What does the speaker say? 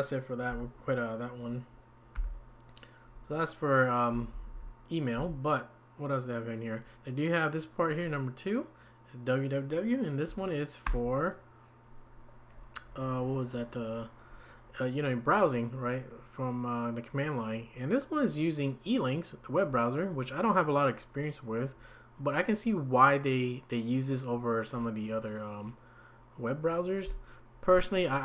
That's it for that. We'll quit that one. So that's for email. But what else do they have in here? They do have this part here, number 2 is www, and this one is for what was that? You know, browsing, right, from the command line. And this one is using eLinks, the web browser, which I don't have a lot of experience with, but I can see why they use this over some of the other web browsers. Personally,